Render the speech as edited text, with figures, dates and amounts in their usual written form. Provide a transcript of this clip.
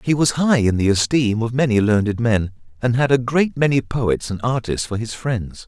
He was high in the esteem of many learned men, and had a great many poets and artists for his friends.